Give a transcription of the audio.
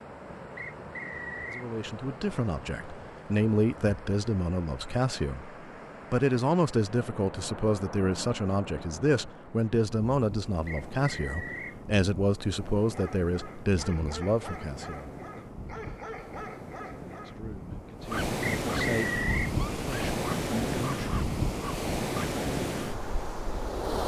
In relation to a different object, namely that Desdemona loves Cassio. But it is almost as difficult to suppose that there is such an object as this when Desdemona does not love Cassio, as it was to suppose that there is Desdemona's love for Cassio.